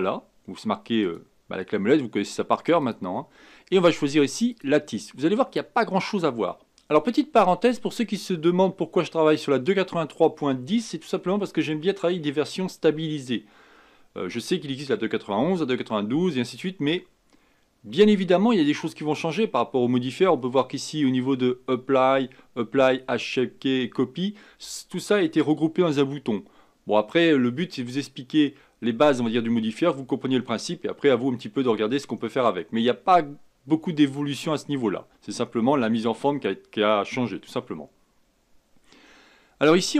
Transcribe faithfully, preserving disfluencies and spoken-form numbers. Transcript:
Voilà, donc c'est marqué euh, bah, la clé molette, vous connaissez ça par cœur maintenant. Hein. Et on va choisir ici Lattice. Vous allez voir qu'il n'y a pas grand chose à voir. Alors petite parenthèse, pour ceux qui se demandent pourquoi je travaille sur la deux cent quatre-vingt-trois point dix, c'est tout simplement parce que j'aime bien travailler des versions stabilisées. Euh, je sais qu'il existe la deux cent quatre-vingt-onze, la deux cent quatre-vingt-douze et ainsi de suite, mais bien évidemment il y a des choses qui vont changer par rapport aux modifiers. On peut voir qu'ici au niveau de Apply, Apply, Shape Key, Copy, tout ça a été regroupé dans un bouton. Bon après le but c'est de vous expliquer les bases on va dire du modifier, vous comprenez le principe et après à vous un petit peu de regarder ce qu'on peut faire avec. Mais il n'y a pas beaucoup d'évolution à ce niveau-là. C'est simplement la mise en forme qui a, qui a changé, tout simplement. Alors ici,